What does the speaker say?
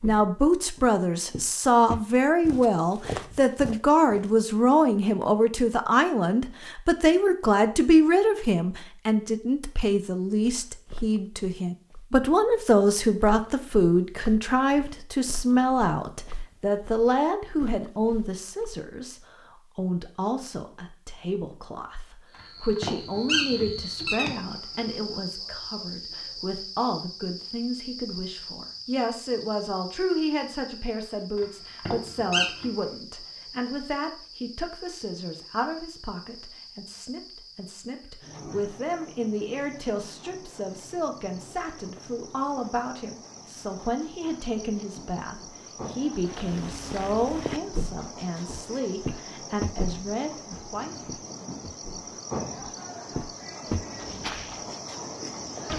Now Boots Brothers saw very well that the guard was rowing him over to the island, but they were glad to be rid of him and didn't pay the least heed to him. But one of those who brought the food contrived to smell out that the lad who had owned the scissors owned also a tablecloth, which he only needed to spread out, and it was covered with all the good things he could wish for. Yes, it was all true he had such a pair, said Boots, but sell it he wouldn't. And with that he took the scissors out of his pocket and snipped with them in the air till strips of silk and satin flew all about him. So when he had taken his bath, he became so handsome and sleek and as red and white